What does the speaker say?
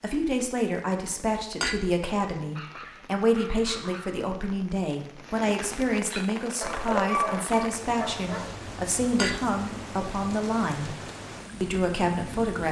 A few days later, I dispatched it to the academy and waited patiently for the opening day, when I experienced the mingled surprise and satisfaction of seeing it hung upon the line. We drew a cabinet photograph